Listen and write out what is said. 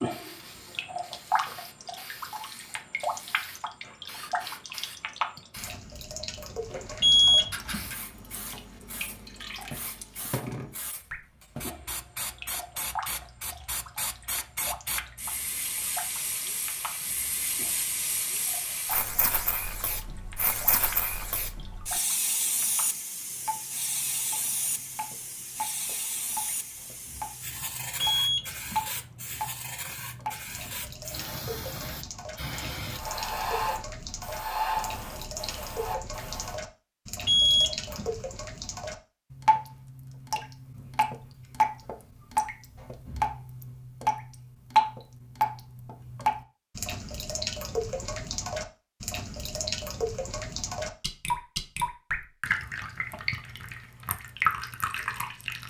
(no speech)